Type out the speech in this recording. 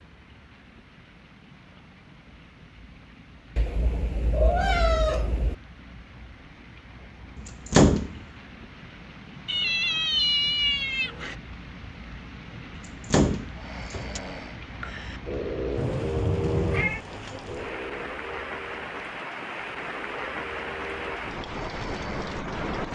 (no speech)